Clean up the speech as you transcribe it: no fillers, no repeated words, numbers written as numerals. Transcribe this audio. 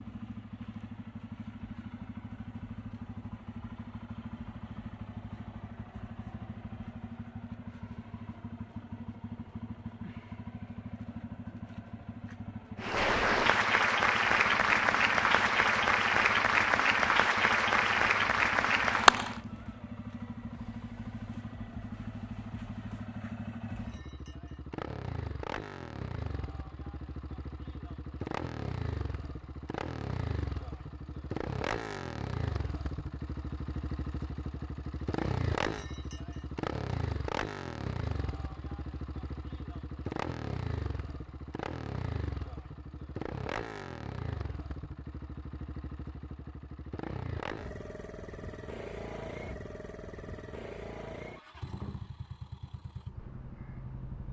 (no speech)